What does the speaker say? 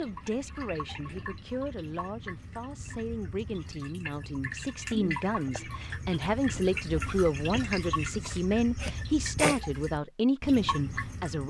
of desperation, he procured a large and fast-sailing brigantine mounting 16 guns, and having selected a crew of 160 men, he started without any commission as a